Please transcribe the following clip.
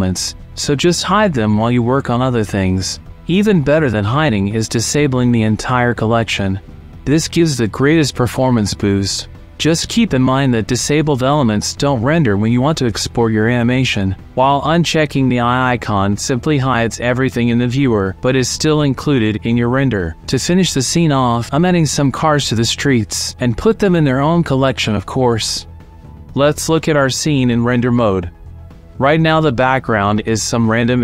so just hide them while you work on other things. Even better than hiding is disabling the entire collection. This gives the greatest performance boost. Just keep in mind that disabled elements don't render when you want to export your animation, while unchecking the eye icon simply hides everything in the viewer, but is still included in your render. To finish the scene off, I'm adding some cars to the streets, and put them in their own collection of course. Let's look at our scene in render mode. Right now the background is some random